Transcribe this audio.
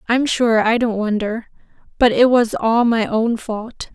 I'm sure I don't wonder, but it was all my own fault.